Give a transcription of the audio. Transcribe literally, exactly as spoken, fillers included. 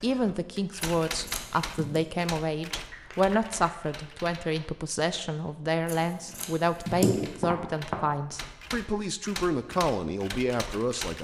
Even the king's wards, after they came of age, were not suffered to enter into possession of their lands without paying exorbitant fines. Every police trooper in the colony will be after us like